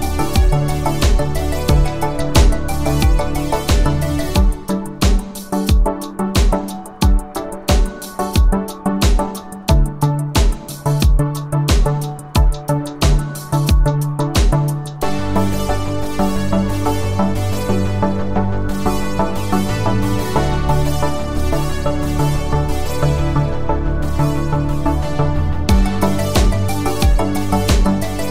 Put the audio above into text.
(no speech)